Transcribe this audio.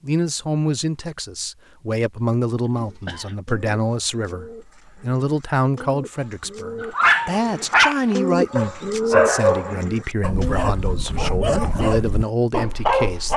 Lena's home was in Texas, way up among the little mountains on the Pedernales River, in a little town called Fredericksburg. "That's Johnny writing," said Sandy Grundy, peering over Hondo's shoulder, the lid of an old empty case